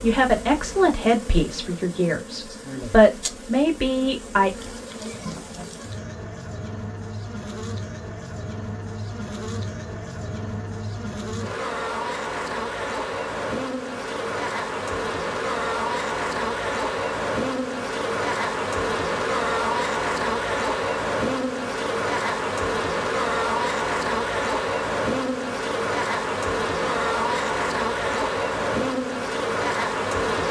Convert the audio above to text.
You have an excellent headpiece for your years, but maybe